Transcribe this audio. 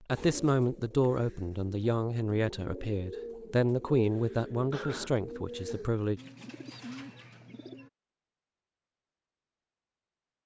At this moment the door opened and the young Henrietta appeared. Then the queen, with that wonderful strength which is the privilege